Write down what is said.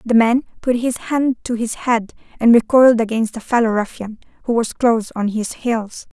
The man put his hand to his head and recoiled against a fellow ruffian, who was close on his heels.